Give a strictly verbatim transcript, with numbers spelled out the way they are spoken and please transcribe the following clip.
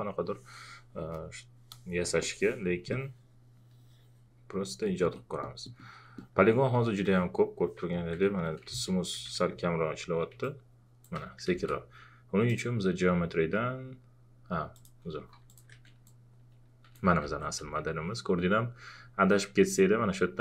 qanaqadir yasashga, lekin prosta ijod qilib ko'ramiz. Poligon hozir juda ham ko'p, ko'rib turganingizdek, mana tusimiz sal kamroq ishlayapti. Mana sekinroq. Buning uchun biz geometriyadan, ha, uzr. Mana bizning asl modelimiz. Ko'rdingizmi? Adashib ketsanglar, mana shu yerda